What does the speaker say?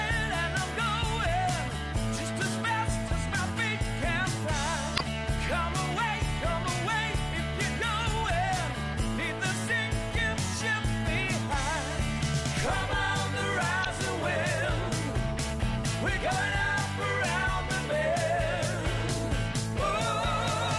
(no speech)